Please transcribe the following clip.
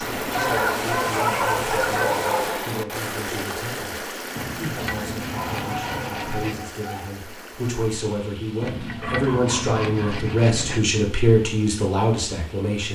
Which way soever he went. Everyone striving with the rest who should appear to use the loudest acclamation.